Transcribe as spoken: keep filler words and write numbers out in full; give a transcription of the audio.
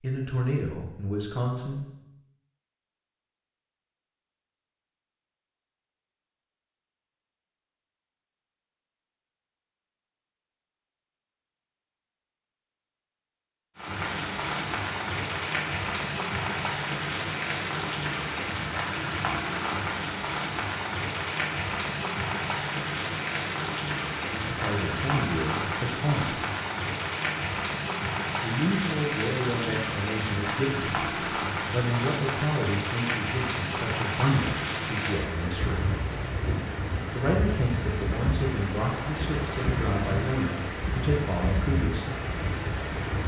In a tornado in Wisconsin, but in what locality seems to give them such abundance is yet a mystery. The writer thinks that the ones have been brought to the surface of the ground by wind, which had fallen previously.